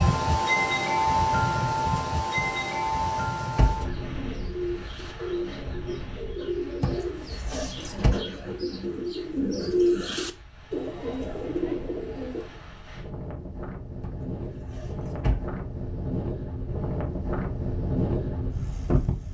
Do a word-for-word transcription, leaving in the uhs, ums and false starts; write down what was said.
(no speech)